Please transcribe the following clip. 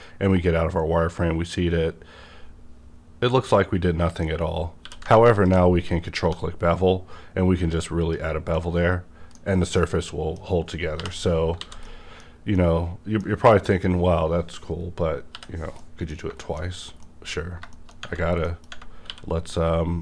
and we get out of our wireframe, we see that it looks like we did nothing at all. However, now we can control click bevel, and we can just really add a bevel there, and the surface will hold together. So, you know, you're probably thinking, wow, that's cool, but, you know, could you do it twice? Sure. Let's